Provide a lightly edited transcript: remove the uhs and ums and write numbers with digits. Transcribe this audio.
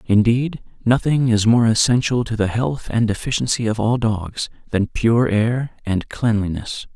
Indeed, nothing is more essential to the health and efficiency of all dogs than pure air and cleanliness.